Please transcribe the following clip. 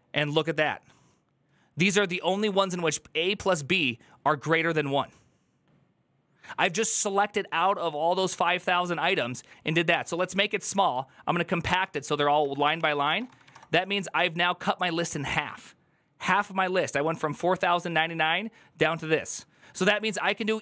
And look at that. These are the only ones in which A plus B are greater than 1. I've just selected out of all those 5,000 items and did that. So let's make it small. I'm going to compact it so they're all line by line. That means I've now cut my list in half. Half of my list. I went from 4,099 down to this. So that means I can do